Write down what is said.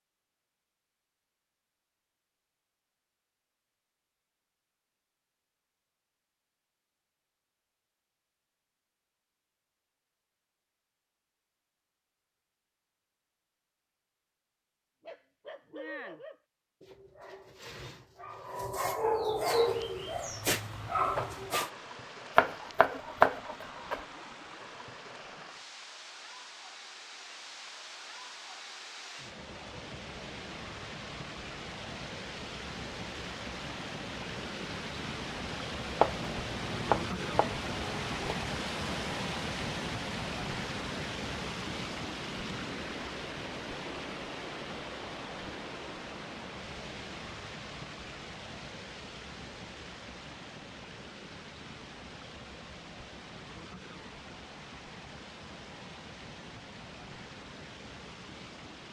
Yan.